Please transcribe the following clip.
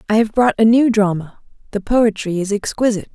I have brought a new drama. The poetry is exquisite.